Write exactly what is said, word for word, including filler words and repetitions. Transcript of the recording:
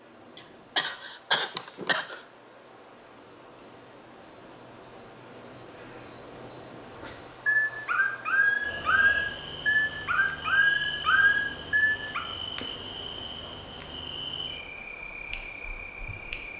(no speech)